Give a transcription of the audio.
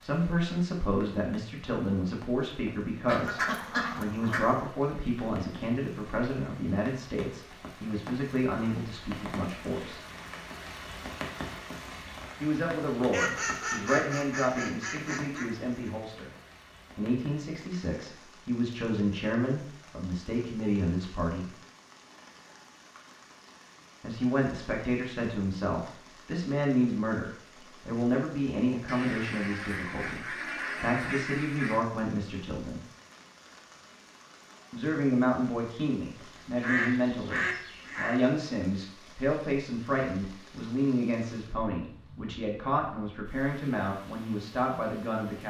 Some persons supposed that Mr. Tilden was a poor speaker because, when he was brought before the people as a candidate for President of the United States, he was physically unable to speak with much force. He was up with a roar, his right hand dropping instinctively to his empty holster. In 1866, he was chosen chairman of the state committee of his party. As he went, the spectator said to himself, "This man means murder. There will never be any accommodation of this difficulty." Back to the city of New York went Mr. Tilden. Observing the mountain boy keenly, measuring him mentally, while young Simms, pale-faced and frightened, was leaning against his pony, which he had caught and was preparing to mount when he was stopped by the gun of the